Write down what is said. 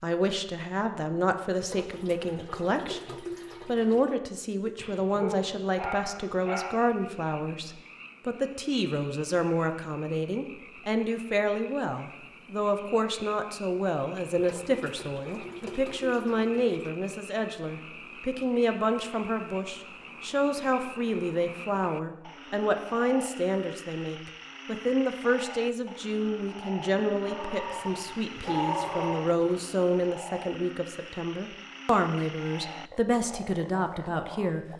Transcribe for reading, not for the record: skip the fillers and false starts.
I wished to have them, not for the sake of making a collection, but in order to see which were the ones I should like best to grow as garden flowers. But the tea roses are more accommodating, and do fairly well, though of course not so well as in a stiffer soil. The picture of my neighbor, Mrs. Edgeler, picking me a bunch from her bush, shows how freely they flower, and what fine standards they make. Within the first days of June, we can generally pick some sweet peas from the rows sown in the second week of September. Farm laborers, the best he could adopt about here,